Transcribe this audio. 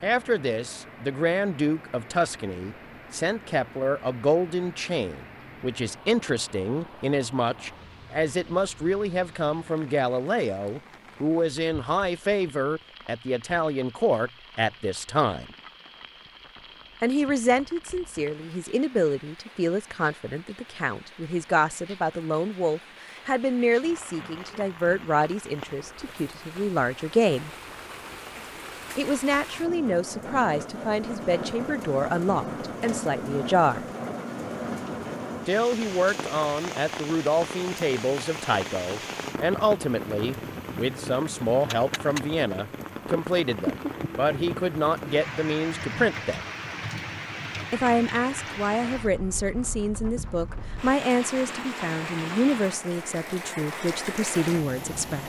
After this, the Grand Duke of Tuscany sent Kepler a golden chain, which is interesting inasmuch as it must really have come from Galileo, who was in high favor at the Italian court at this time. And he resented sincerely his inability to feel as confident that the Count, with his gossip about the lone wolf, had been merely seeking to divert Roddy's interest to putatively larger game. It was naturally no surprise to find his bedchamber door unlocked and slightly ajar. Still, he worked on at the Rudolphine tables of Tycho, and ultimately, with some small help from Vienna, completed them, but he could not get the means to print them. If I am asked why I have written certain scenes in this book, my answer is to be found in the universally accepted truth which the preceding words express.